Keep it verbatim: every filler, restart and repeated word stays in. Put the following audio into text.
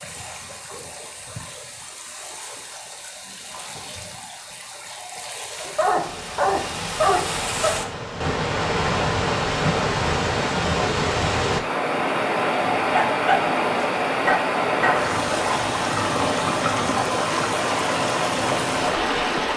(no speech)